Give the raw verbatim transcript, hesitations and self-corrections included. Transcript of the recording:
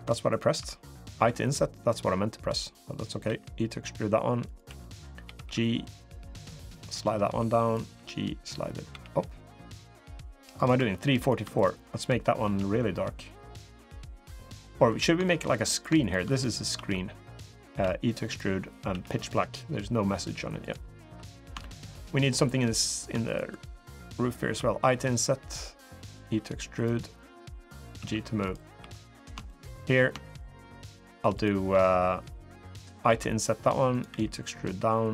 That's what I pressed. I to inset, that's what I meant to press, but that's okay. E to extrude that one. G, slide that one down. G, slide it up. How am I doing? three forty-four. Let's make that one really dark. Or should we make it like a screen here? This is a screen. Uh, E to extrude and pitch black. There's no message on it yet. We need something in this in the roof here as well. I to inset, E to extrude, G to move. Here, I'll do uh, I to inset that one, E to extrude down,